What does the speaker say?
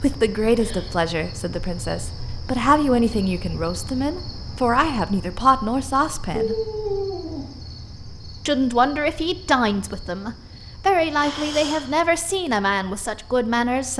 "With the greatest of pleasure," said the princess. "But have you anything you can roast them in? For I have neither pot nor saucepan." "Shouldn't wonder if he dines with them. Very likely they have never seen a man with such good manners,"